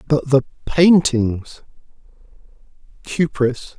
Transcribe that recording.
But the paintings, hubris,